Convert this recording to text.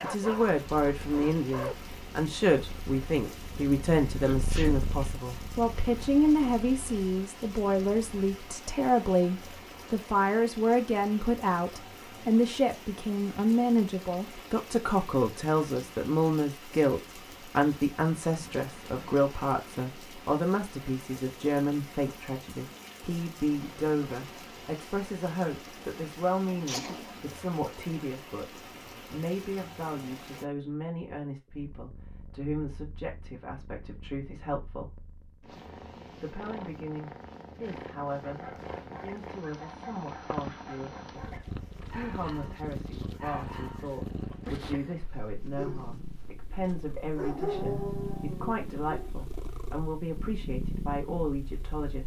It is a word borrowed from the Indian, and should, we think, be returned to them as soon as possible. While pitching in the heavy seas, the boilers leaked terribly. The fires were again put out, and the ship became unmanageable. Dr. Cockle tells us that Mullner's Guilt and The Ancestress of Grillparzer are the masterpieces of German fake tragedy. P.B. Dover expresses a hope that this well-meaning, if somewhat tedious book may be of value to those many earnest people to whom the subjective aspect of truth is helpful. The poem beginning is, however, seems to us a somewhat harsh view of it. Few harmless heresies far too thought would do this poet no harm. Its pens of erudition is quite delightful and will be appreciated by all Egyptologists.